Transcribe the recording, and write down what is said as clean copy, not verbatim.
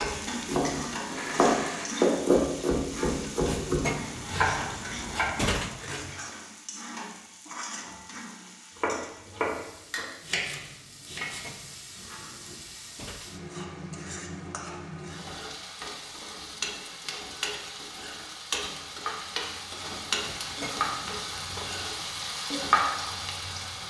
(no speech)